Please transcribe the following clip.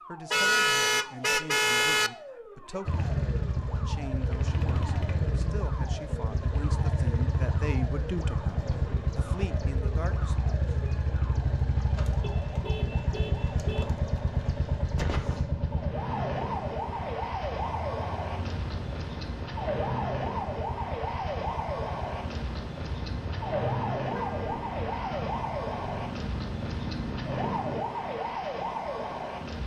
Her discovery and changed the but Tokyo, chained though she was, still had she fought against the thing that they would do to her, a fleet in the darkness.